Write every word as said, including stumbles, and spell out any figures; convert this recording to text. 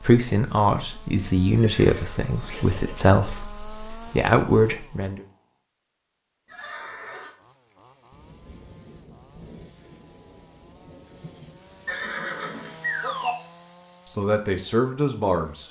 Truth in art is the unity of a thing with itself, the outward render. So that they served as barbs.